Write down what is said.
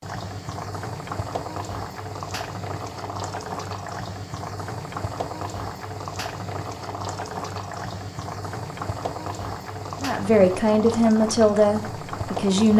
Not very kind of him, Matilda, because you